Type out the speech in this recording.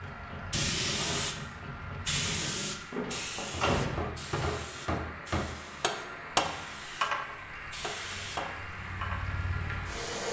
(no speech)